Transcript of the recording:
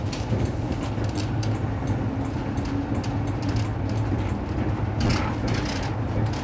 (no speech)